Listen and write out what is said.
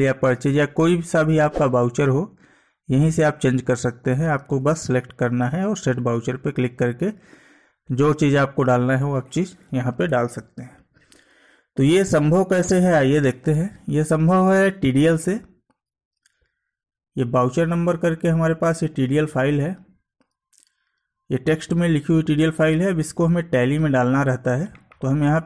या परचेज या कोई सा भी आपका वाउचर हो, यहीं से आप चेंज कर सकते हैं। आपको बस सेलेक्ट करना है और सेट वाउचर पे क्लिक करके जो चीज़ आपको डालना है वो आप चीज़ यहाँ पे डाल सकते हैं। तो ये संभव कैसे है आइए देखते हैं। ये संभव है TDL से। ये वाउचर नंबर करके हमारे पास ये TDL फाइल है, ये टेक्स्ट में लिखी हुई TDL फाइल है। अब इसको हमें टैली में डालना रहता है, तो हम यहाँ